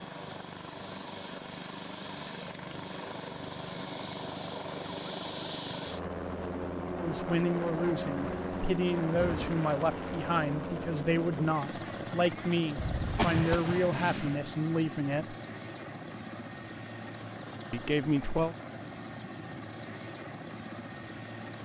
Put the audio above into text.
Was winning or losing, pitying those whom I left behind because they would not, like me, find their real happiness in leaving it. He gave me 12